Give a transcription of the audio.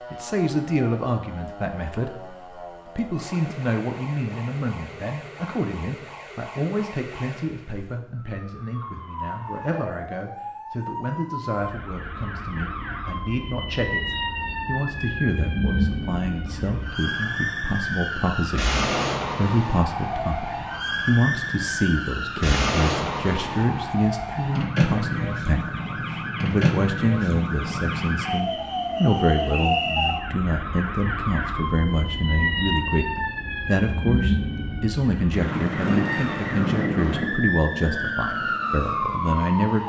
It saves a deal of argument, that method. People seem to know what you mean in a moment then. Accordingly, I always take plenty of paper and pens and ink with me now, wherever I go, so that when the desire for work comes to me, I need not check it. He wants to hear that voice applying itself to every possible proposition, every possible topic. He wants to see those characteristic gestures against every possible fact. Of the question of the sex instinct, I know very little, and I do not think that it counts for very much in a really great way. That, of course, is only conjecture, but I think the conjecture is pretty well justified. Then I never